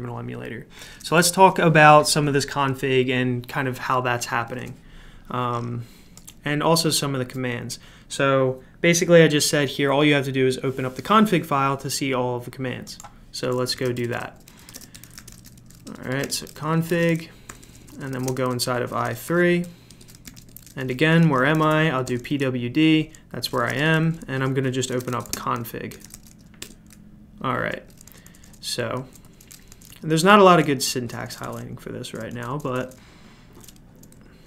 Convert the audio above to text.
terminal emulator. So let's talk about some of this config and kind of how that's happening, and also some of the commands. So basically I just said here all you have to do is open up the config file to see all of the commands. So let's go do that. Alright, so config, and then we'll go inside of i3, and again, where am I? I'll do pwd, that's where I am, and I'm going to just open up config. Alright, so there's not a lot of good syntax highlighting for this right now, but